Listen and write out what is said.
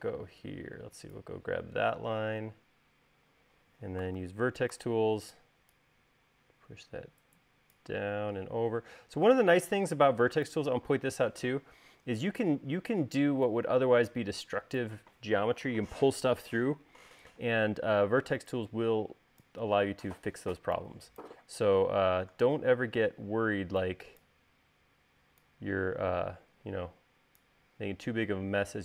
go here. Let's see, we'll go grab that line and then use vertex tools, push that down and over. So one of the nice things about vertex tools, I'll point this out too, is you can do what would otherwise be destructive geometry. You can pull stuff through, and vertex tools will allow you to fix those problems. So don't ever get worried like you're you know, making too big of a mess as